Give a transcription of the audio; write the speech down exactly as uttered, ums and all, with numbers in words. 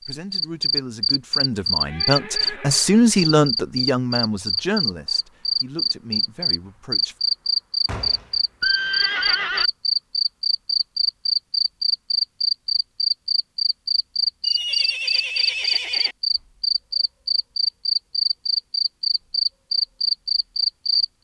Presented Rouletabille as a good friend of mine, but as soon as he learnt that the young man was a journalist, he looked at me very reproachfully.